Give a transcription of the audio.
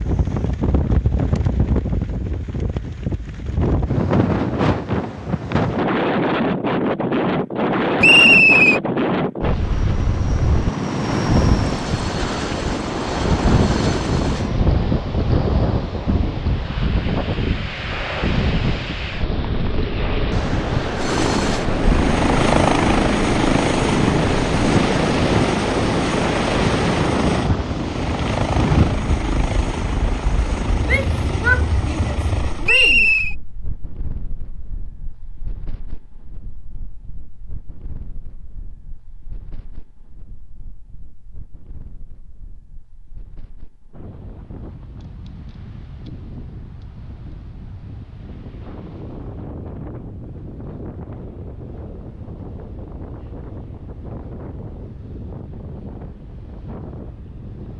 (no speech)